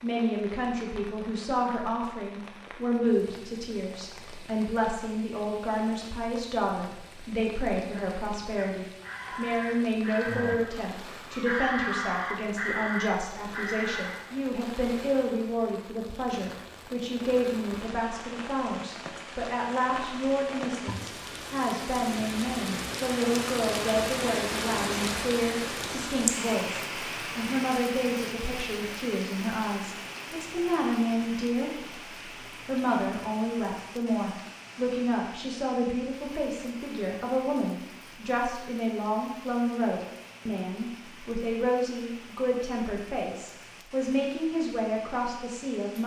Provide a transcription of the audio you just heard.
Many of the country people who saw her offering were moved to tears, and blessing the old gardener's pious daughter, they prayed for her prosperity. Mary made no further attempt to defend herself against the unjust accusation. "You have been ill rewarded for the pleasure which you gave me with a basket of flowers, but at last your innocence has been made known." The little girl read the words aloud in a clear, distinct voice, and her mother gazed at the picture with tears in her eyes. "What's the matter, Mary, dear?" Her mother only wept the more. Looking up, she saw the beautiful face and figure of a woman dressed in a long flowing robe. Man, with a rosy, good-tempered face, was making his way across the sea of